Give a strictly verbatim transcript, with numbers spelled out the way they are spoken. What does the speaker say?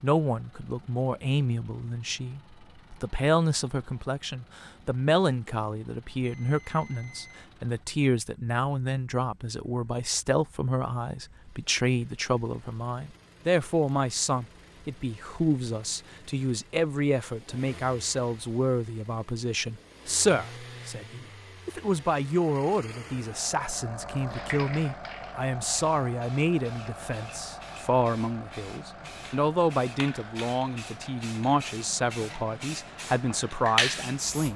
No one could look more amiable than she. The paleness of her complexion, the melancholy that appeared in her countenance, and the tears that now and then dropped as it were by stealth from her eyes, betrayed the trouble of her mind. Therefore, my son, it behooves us to use every effort to make ourselves worthy of our position. Sir, said he, if it was by your order that these assassins came to kill me, I am sorry I made any defense. Far among the hills, and although by dint of long and fatiguing marches several parties had been surprised and slain,